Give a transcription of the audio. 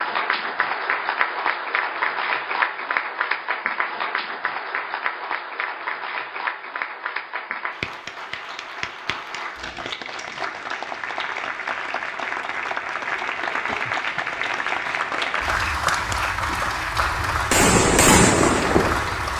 (no speech)